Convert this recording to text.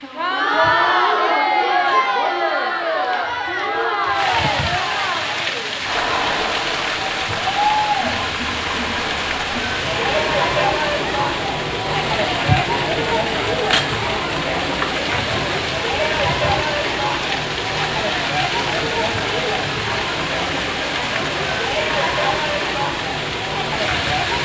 (no speech)